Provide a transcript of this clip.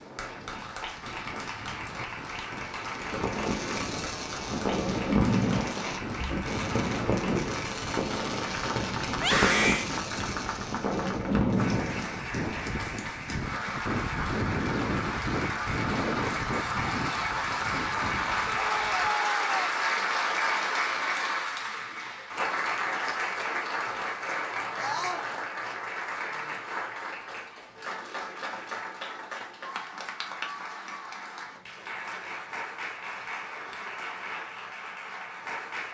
(no speech)